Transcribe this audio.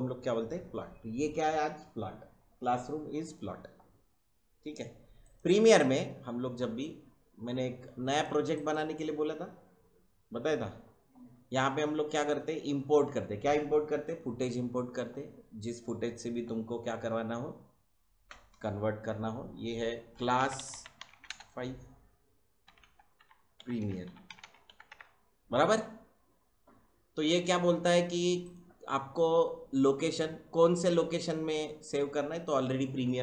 हम लोग क्या बोलते हैं, प्लॉट। तो ये क्या है आज, प्लॉट, क्लासरूम इज प्लॉट। ठीक है, प्रीमियर में हम लोग जब भी, मैंने एक नया प्रोजेक्ट बनाने के लिए बोला था, बताया था, यहाँ पे हम लोग क्या करते हैं, इंपोर्ट करते। क्या इंपोर्ट करते, फुटेज इंपोर्ट करते, जिस फुटेज से भी तुमको क्या करवाना हो, कन्वर्ट करना हो। ये है क्लास 5 प्रीमियर, बराबर। तो ये क्या बोलता है कि आपको लोकेशन, कौन से लोकेशन में सेव करना है, तो ऑलरेडी प्रीमियर